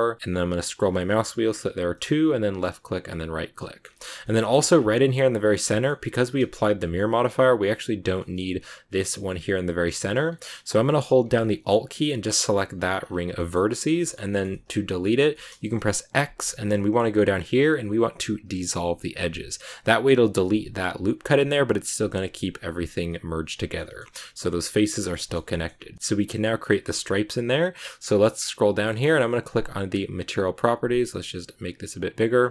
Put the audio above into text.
and then I'm going to scroll my mouse wheel so that there are 2, and then left click and then right click. And then also right in here in the very center, because we applied the mirror modifier, we actually don't need this one here in the very center. So I'm going to hold down the Alt key and just select that ring of vertices, and then to delete it, you can press X, and then we want to go down here and we want to dissolve the edges. That way it'll delete that loop cut in there, but it's still going to keep everything merged together. So those faces are still connected. So we can now create the stripes in there. So let's scroll down here, and I'm going to click on the material properties. Let's just make this a bit bigger.